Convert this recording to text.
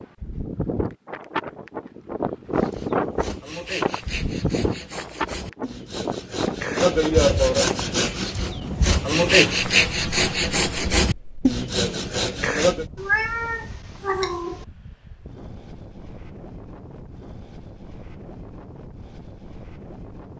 (no speech)